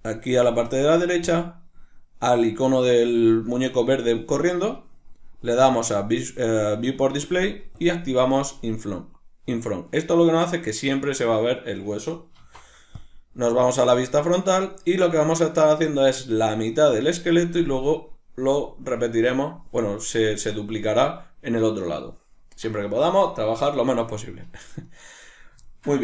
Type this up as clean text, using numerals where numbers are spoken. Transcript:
aquí a la parte de la derecha, al icono del muñeco verde corriendo, le damos a Viewport Display y activamos In Front. Esto lo que nos hace es que siempre se va a ver el hueso. Nos vamos a la vista frontal y lo que vamos a estar haciendo es la mitad del esqueleto y luego lo repetiremos, bueno, se duplicará en el otro lado. Siempre que podamos trabajar lo menos posible.